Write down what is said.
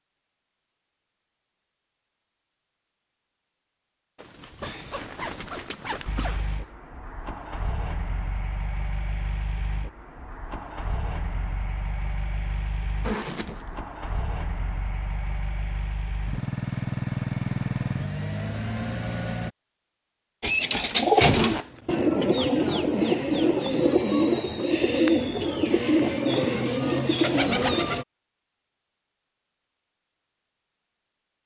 (no speech)